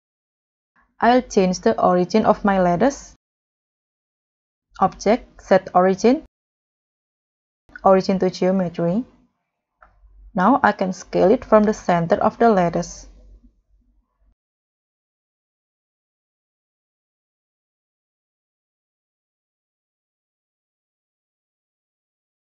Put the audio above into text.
I'll change the origin of my lettuce. Object, set origin. Origin to geometry. Now I can scale it from the center of the lettuce.